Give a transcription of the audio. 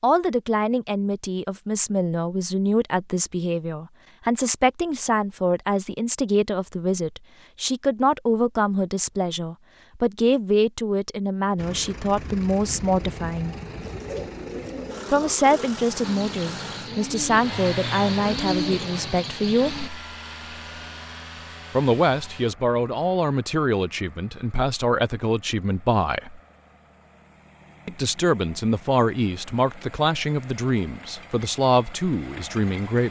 All the declining enmity of Miss Milner was renewed at this behavior, and suspecting Sandford as the instigator of the visit, she could not overcome her displeasure, but gave way to it in a manner she thought the most mortifying. From a self-interested motive, Mr. Sandford, that I might have a great respect for you. From the West, he has borrowed all our material achievement and passed our ethical achievement by. Disturbance in the Far East marked the clashing of the dreams, for the Slav too is dreaming greatly.